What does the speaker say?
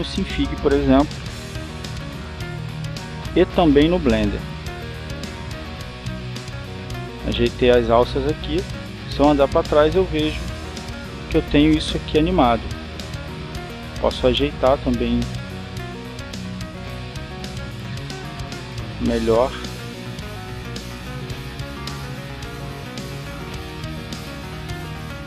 no Synfig, por exemplo, e também no Blender. Ajeitei as alças aqui. Se eu andar para trás, eu vejo que eu tenho isso aqui animado. Posso ajeitar também melhor.